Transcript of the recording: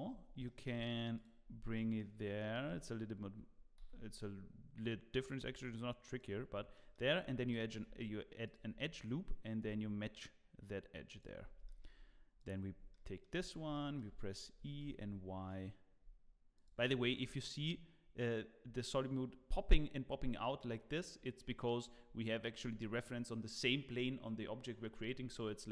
you can bring it there. It's a little different. Actually, it's not trickier, but there, and then you add an edge loop, and then you match that edge there. Then we take this one, we press E and Y. By the way, if you see the solid mode popping and popping out like this, it's because we have actually the reference on the same plane on the object we're creating, so it's